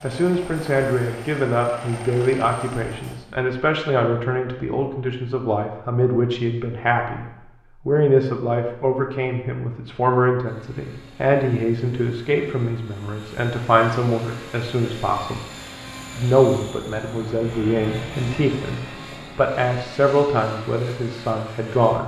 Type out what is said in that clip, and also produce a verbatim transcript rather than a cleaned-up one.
As soon as Prince Andrew had given up his daily occupations, and especially on returning to the old conditions of life amid which he had been happy, weariness of life overcame him with its former intensity, and he hastened to escape from these memories and to find some work as soon as possible. No one but Mademoiselle Bourienne and Stephen, but asked several times whether his son had gone.